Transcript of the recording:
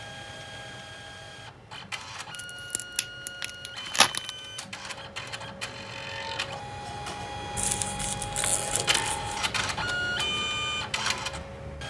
(no speech)